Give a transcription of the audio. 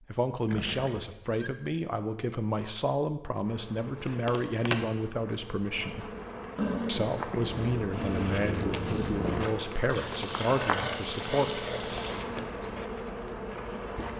If Uncle Michel is afraid of me, I will give him my solemn promise never to marry anyone without his permission. Himself was meaner than a man who had little girl's parents or guardian to support.